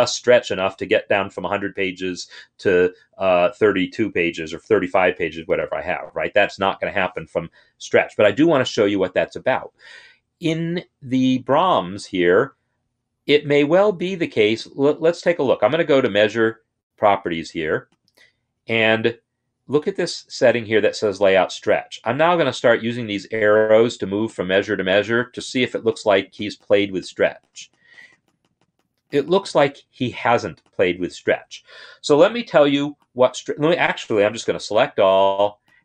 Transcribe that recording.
stretch enough to get down from 100 pages to 32 pages or 35 pages, whatever I have, right? That's not going to happen from stretch. But I do want to show you what that's about. In the Brahms here, it may well be the case. Let's take a look. I'm going to go to Measure Properties here and look at this setting here that says Layout Stretch. I'm now going to start using these arrows to move from measure to measure to see if it looks like he's played with stretch. It looks like he hasn't played with stretch. So let me tell you what, actually, I'm just going to select all,